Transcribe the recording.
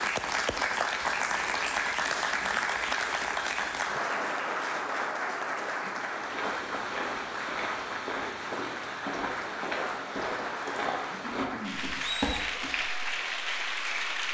(no speech)